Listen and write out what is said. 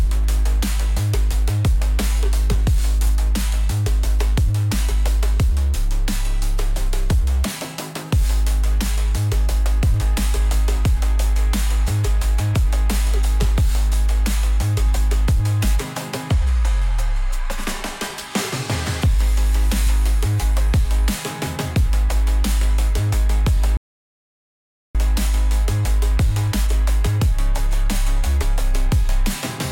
(no speech)